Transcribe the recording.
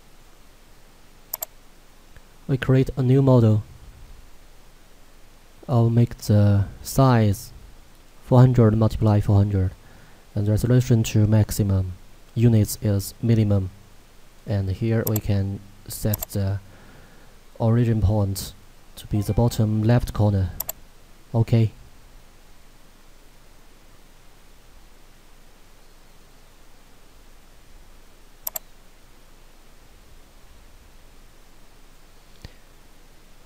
We create a new model. I'll make the size 400 multiply 400, and resolution to maximum. Units is minimum, and here we can set the origin point to be the bottom left corner. OK.